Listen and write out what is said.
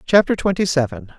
Chapter 27.